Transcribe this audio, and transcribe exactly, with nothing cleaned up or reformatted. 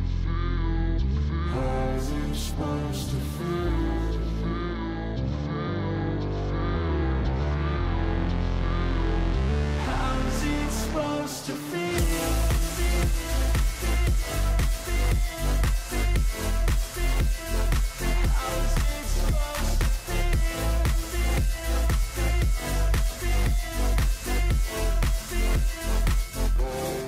How's it supposed to feel? How's it supposed to feel?